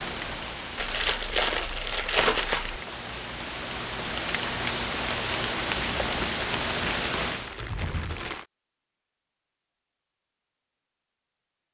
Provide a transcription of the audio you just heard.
(no speech)